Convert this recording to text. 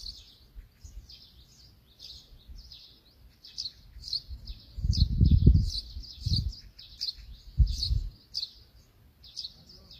(no speech)